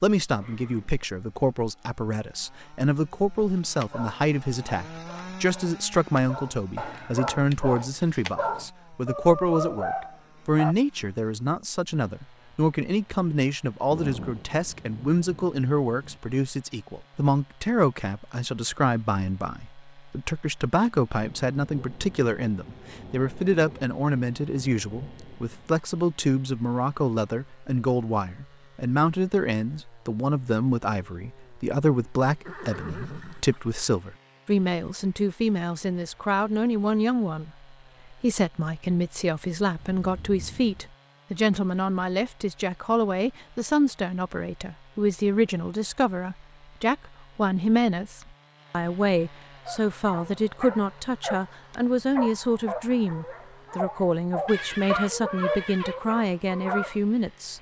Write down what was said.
Let me stop and give you a picture of the corporal's apparatus, and of the corporal himself in the height of his attack, just as it struck my Uncle Toby as he turned towards the sentry box, where the corporal was at work. For in nature there is not such another, nor can any combination of all that is grotesque and whimsical in her works produce its equal. The Montero cap I shall describe by and by. The Turkish tobacco pipes had nothing particular in them. They were fitted up and ornamented as usual, with flexible tubes of Morocco leather and gold wire, and mounted at their ends, the one of them with ivory, the other with black ebony, tipped with silver. 3 males and 2 females in this crowd, and only 1 young one. He set Mike and Mitzi off his lap and got to his feet. The gentleman on my left is Jack Holloway, the Sunstone operator, who is the original discoverer. Jack, Juan Jimenez. Away, so far that it could not touch her, and was only a sort of dream, the recalling of which made her suddenly begin to cry again every few minutes.